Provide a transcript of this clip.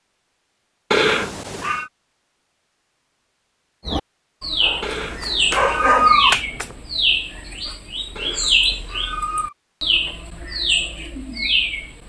(no speech)